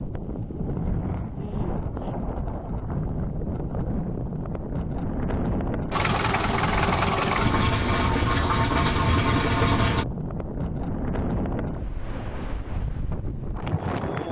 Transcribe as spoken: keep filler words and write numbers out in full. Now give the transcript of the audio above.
(no speech)